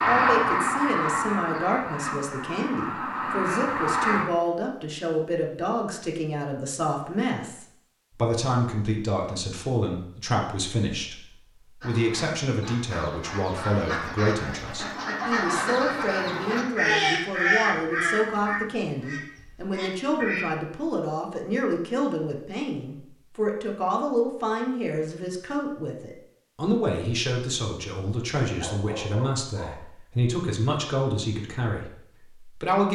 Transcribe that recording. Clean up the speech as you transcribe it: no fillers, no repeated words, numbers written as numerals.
All they could see in the semi-darkness was the candy, for Zip was too balled up to show a bit of dog sticking out of the soft mess. By the time complete darkness had fallen, the trap was finished, with the exception of a detail which Rod followed with great interest. He was so afraid of being drowned before the water would soak off the candy, and when the children tried to pull it off, it nearly killed him with pain, for it took all the little fine hairs of his coat with it. On the way, he showed the soldier all the treasures the witch had amassed there, and he took as much gold as he could carry. But I will